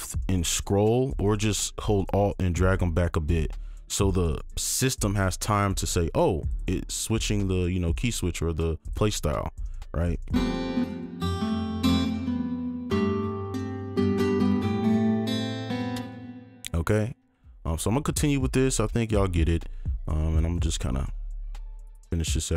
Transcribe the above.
Shift and scroll, or just hold Alt and drag them back a bit, so the system has time to say, oh, it's switching the, you know, key switch or the play style, right? Okay, so I'm gonna continue with this. I think y'all get it, and I'm just kind of finish this